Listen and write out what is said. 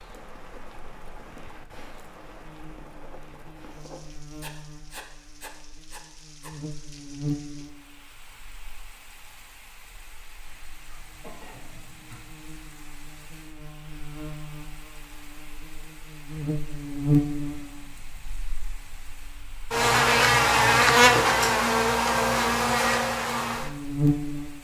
(no speech)